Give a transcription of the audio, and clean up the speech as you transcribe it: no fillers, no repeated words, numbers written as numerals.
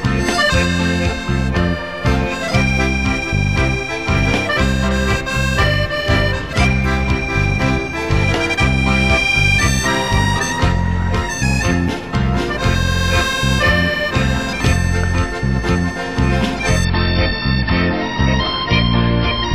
(no speech)